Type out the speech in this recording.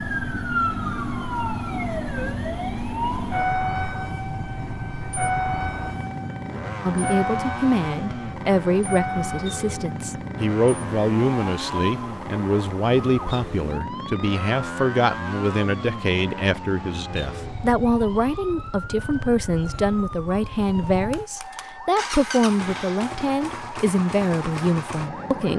I'll be able to command every requisite assistance. He wrote voluminously and was widely popular, to be half forgotten within a decade after his death. That while the writing of different persons done with the right hand varies, that performed with the left hand is invariably uniform.